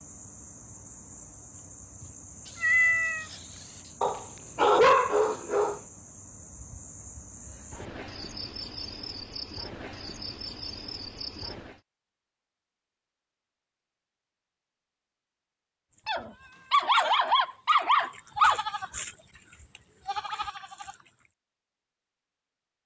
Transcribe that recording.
(no speech)